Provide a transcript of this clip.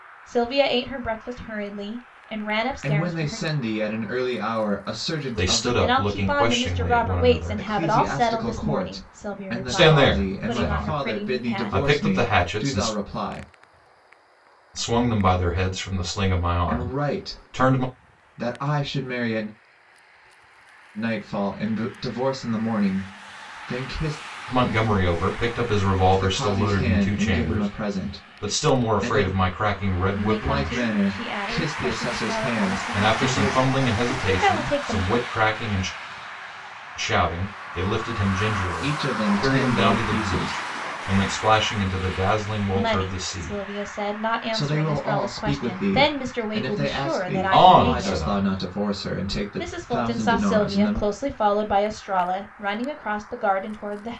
Sylvia ate her breakfast hurriedly and ran upstairs. And when they send thee at an early hour a surgeon, they stood up, looking questioningly at one another. And have it all settled this morning, Sylvia replied. Stand there. And my father bid thee divorce. I picked up the hatchets and swung them by their heads from the sling of my arm. And right, turned that I should marry at nightfall and divorce in the morning, then kiss Montgomery over, picked up his revolver still loaded in 2 chambers, but still more afraid of my cracking red whip punch. Kissed the assessor's hands, and after some fumbling and hesitation, some whip cracking and shouting, they lifted him gingerly, each of them carried him down to the beach, and went splashing into the dazzling welter of the sea. Sylvia said, not answering his girl's question. Then Mr. Wade will be sure that I dost thou not divorce her and take the Mrs. Fulton saw Sylvia, closely followed by Estralla, running across the garden toward the